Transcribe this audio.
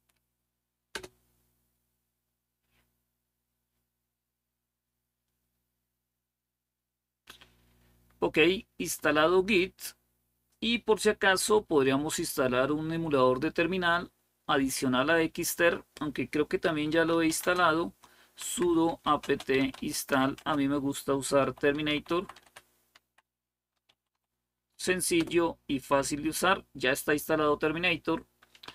Ok, instalado Git. Y por si acaso podríamos instalar un emulador de terminal adicional a Xter, aunque creo que también ya lo he instalado. Sudo apt install, a mí me gusta usar Terminator. Sencillo y fácil de usar, ya está instalado Terminator.